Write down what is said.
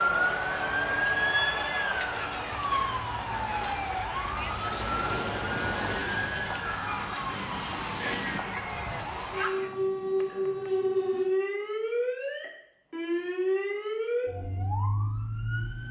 (no speech)